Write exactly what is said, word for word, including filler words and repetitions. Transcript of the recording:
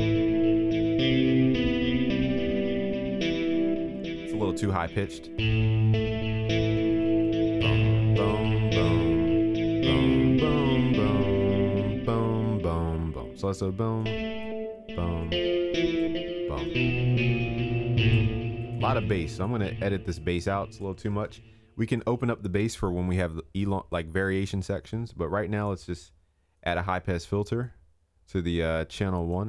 It's a little too high pitched. Boom, boom, boom, boom, boom, boom, boom, boom, boom. So let's do boom, boom, boom. A lot of bass. So I'm gonna edit this bass out. It's a little too much. We can open up the bass for when we have the like variation sections, but right now let's just add a high pass filter to the uh, channel one.